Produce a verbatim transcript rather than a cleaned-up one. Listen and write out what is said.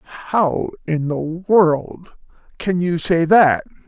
How in the world can you say that?